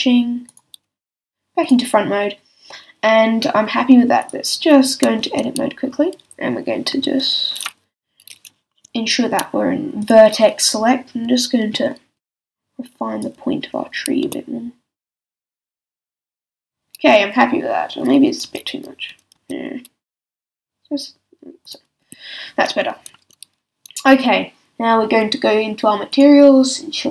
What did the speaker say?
back into front mode, and I'm happy with that. Let's just go into edit mode quickly, and we're going to just ensure that we're in vertex select. I'm just going to refine the point of our tree a bit more. Okay, I'm happy with that. Or maybe it's a bit too much. Yeah. That's better. Okay, now we're going to go into our materials, ensure